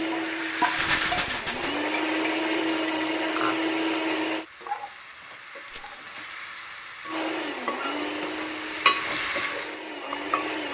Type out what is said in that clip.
(no speech)